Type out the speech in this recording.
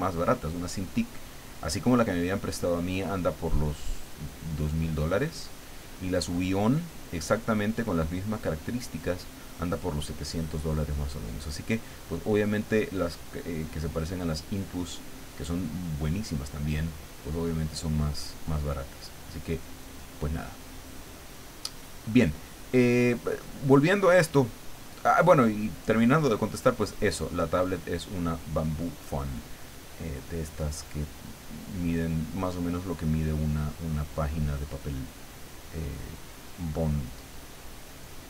más baratas, una Cintiq, así como la que me habían prestado a mí, anda por los $2.000, y la Subion, exactamente con las mismas características, anda por los $700 más o menos. Así que pues obviamente las que se parecen a las Impus, que son buenísimas también, pues obviamente son más baratas. Así que pues nada. Bien, volviendo a esto, bueno, y terminando de contestar, pues eso, la tablet es una Bamboo Phone, de estas que miden más o menos lo que mide una página de papel bond